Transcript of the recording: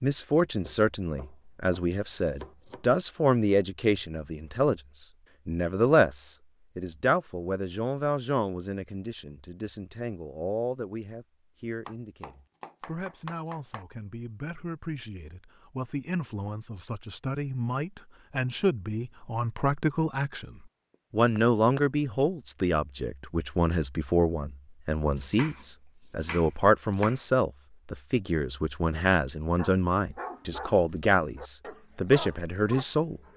Misfortune certainly, as we have said, does form the education of the intelligence. Nevertheless, it is doubtful whether Jean Valjean was in a condition to disentangle all that we have here indicated. Perhaps now also can be better appreciated what the influence of such a study might and should be on practical action. One no longer beholds the object which one has before one, and one sees, as though apart from oneself, the figures which one has in one's own mind, which is called the galleys. The bishop had heard his soul.